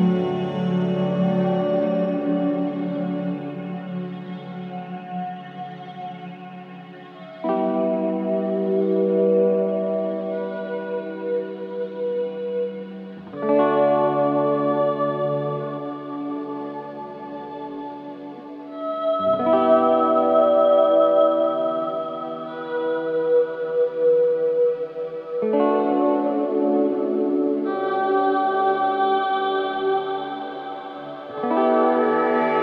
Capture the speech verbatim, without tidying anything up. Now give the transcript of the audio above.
(no speech)